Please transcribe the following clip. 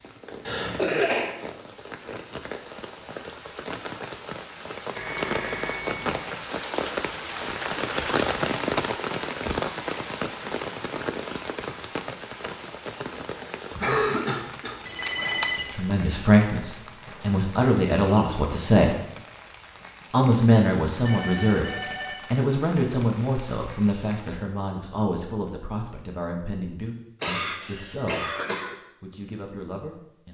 Tremendous frankness, and was utterly at a loss what to say. Alma's manner was somewhat reserved, and it was rendered somewhat more so from the fact that her mind was always full of the prospect of our impending doom. If so, would you give up your lover?